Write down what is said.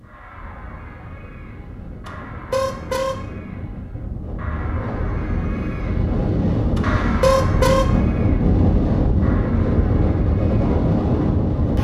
(no speech)